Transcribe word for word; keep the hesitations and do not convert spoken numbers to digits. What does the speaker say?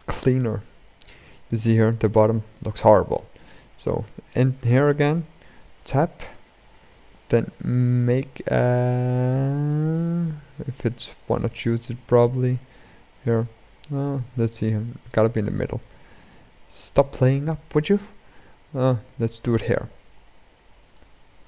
cleaner. You see here the bottom looks horrible. So in here again, tap, then make uh, if it's wanna choose it probably here. Uh, let's see here, gotta be in the middle. Stop playing up, would you? Uh, let's do it here.